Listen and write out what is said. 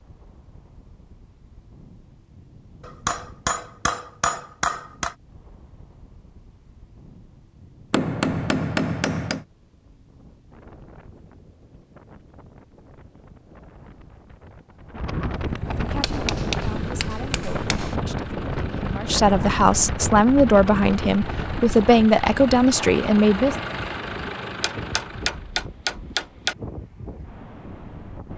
Captain Bentley found his hat and coat without much difficulty and marched out of the house, slamming the door behind him with a bang that echoed down the street and made